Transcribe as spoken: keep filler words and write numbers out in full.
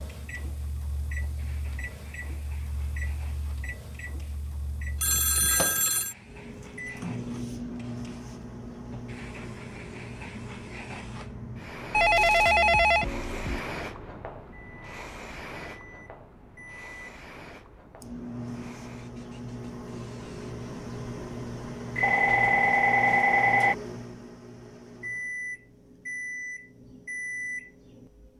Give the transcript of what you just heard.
(no speech)